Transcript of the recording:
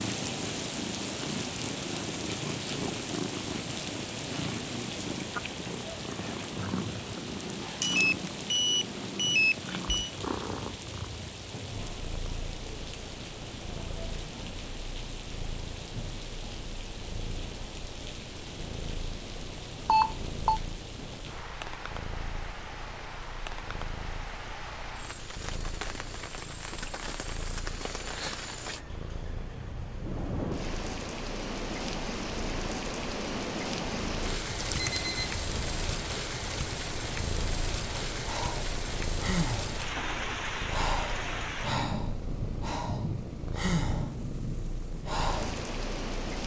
(no speech)